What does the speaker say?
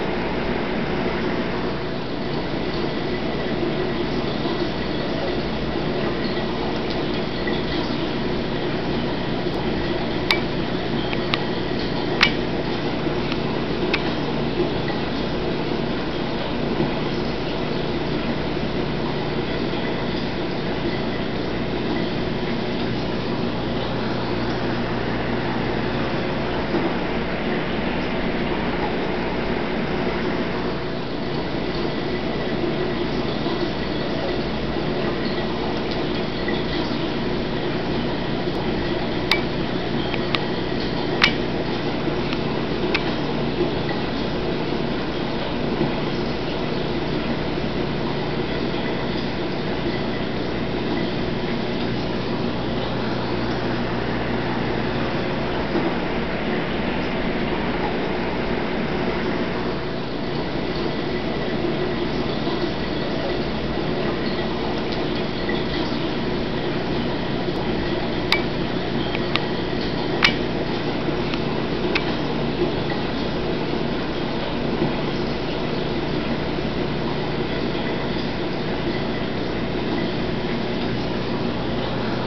(no speech)